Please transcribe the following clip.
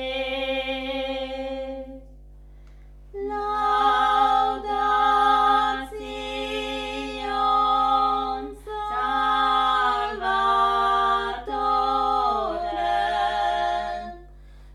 (no speech)